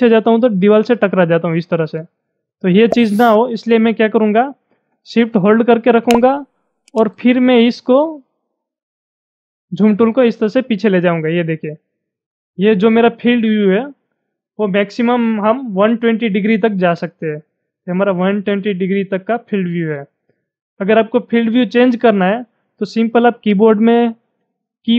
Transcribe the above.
पीछे जाता हूँ तो दीवार से टकरा जाता हूँ इस तरह से। तो ये चीज़ ना हो इसलिए मैं क्या करूँगा, शिफ्ट होल्ड करके रखूँगा और फिर मैं इसको जूम टूल को इस तरह से पीछे ले जाऊँगा। ये देखिए, ये जो मेरा फील्ड व्यू है वो मैक्सिमम हम 120 डिग्री तक जा सकते हैं। ये हमारा 120 डिग्री तक का फील्ड व्यू है। अगर आपको फील्ड व्यू चेंज करना है तो सिंपल आप कीबोर्ड में की